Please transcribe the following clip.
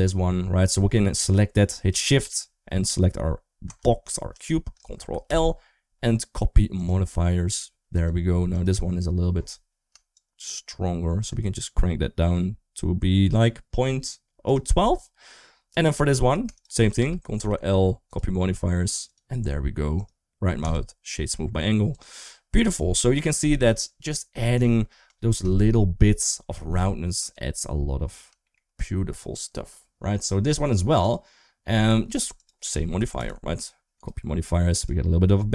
this one, right? So we can select that, hit Shift and select our box, our cube, Control L, and copy modifiers. There we go. Now this one is a little bit stronger, so we can just crank that down to be like 0.012. And then for this one, same thing, Control L, copy modifiers, and there we go. Right mode, shade smooth by angle. Beautiful. So you can see that just adding those little bits of roundness adds a lot of beautiful stuff, right? So this one as well, just same modifier, right? Copy modifiers, we get a little bit of a